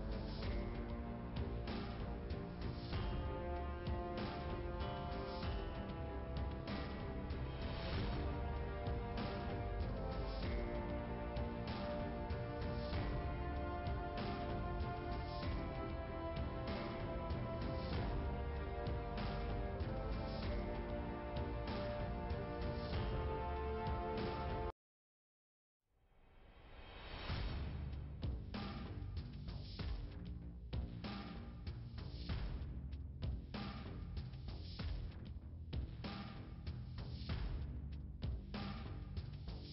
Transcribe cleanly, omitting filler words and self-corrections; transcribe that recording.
(no speech)